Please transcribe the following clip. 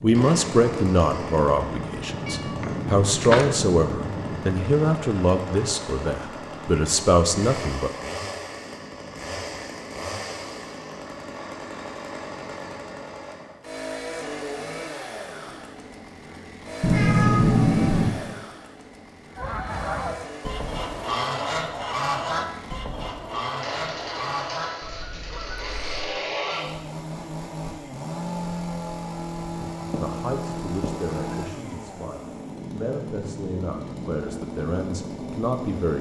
We must break the knot of our obligations, how strong soever, and hereafter love this or that, but espouse nothing but the heights to which their ambition inspires, manifestly enough declares that their ends cannot be very